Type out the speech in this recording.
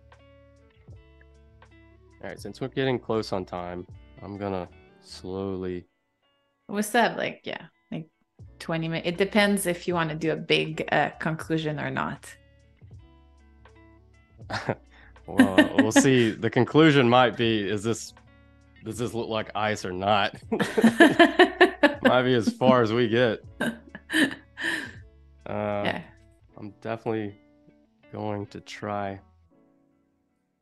All right, since we're getting close on time, I'm gonna slowly. We said like 20 minutes. It depends if you want to do a big conclusion or not. Well, we'll see. The conclusion might be: does this look like ice or not? Might be as far as we get. I'm definitely going to try